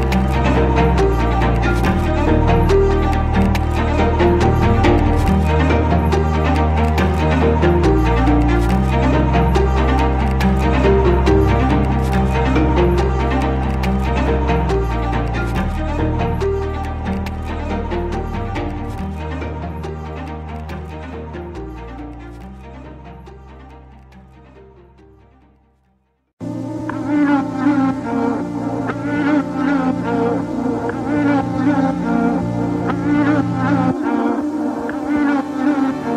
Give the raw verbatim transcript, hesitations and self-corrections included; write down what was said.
(no speech)